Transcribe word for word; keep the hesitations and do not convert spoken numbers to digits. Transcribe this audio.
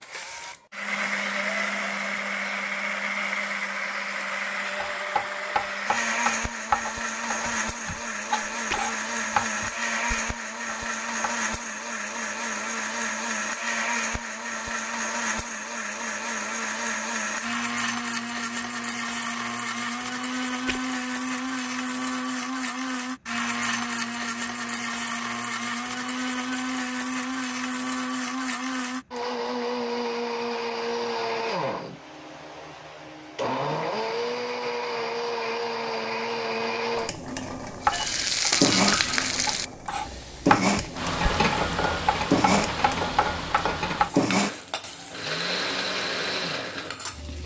(no speech)